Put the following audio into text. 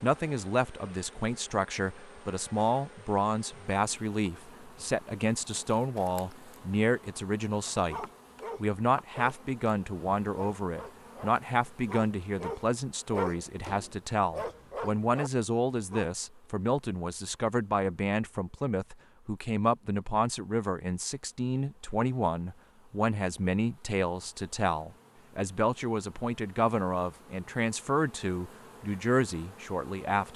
Nothing is left of this quaint structure but a small bronze bas-relief set against a stone wall near its original site. We have not half begun to wander over it, not half begun to hear the pleasant stories it has to tell. When one is as old as this, for Milton was discovered by a band from Plymouth who came up the Neponset River in 1621, one has many tales to tell. As Belcher was appointed governor of and transferred to New Jersey shortly after.